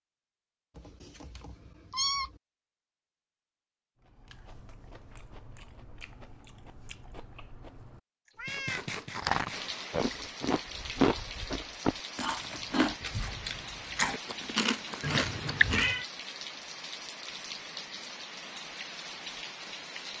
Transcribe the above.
(no speech)